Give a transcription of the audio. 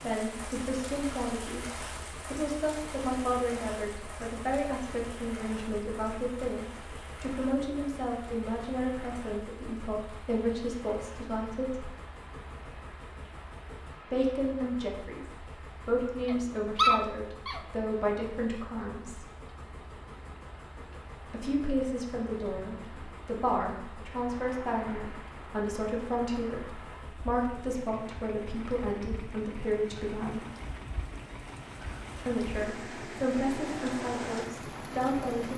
Then, with the string quality, it was thus that my father endeavoured, by the very aspect of his arrangement about his dinner, to promote in himself the imaginary preference of the epoch in which his thoughts delighted. Bacon and Jeffreys, both names overshadowed, though by different crimes. A few paces from the door, the bar, transverse barrier, on a sort of frontier, marked the spot where the people ended and the peerage began. Furniture, so impressive and sideboards, down by little